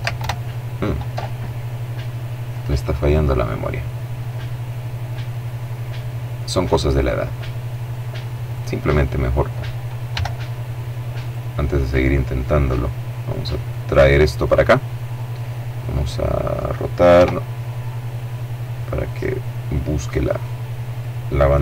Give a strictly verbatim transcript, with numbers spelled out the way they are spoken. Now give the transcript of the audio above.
Hmm. Me está fallando la memoria. Son cosas de la edad. Simplemente mejor, antes de seguir intentándolo, vamos a traer esto para acá. Vamos a rotarlo para que busque la, la bandera.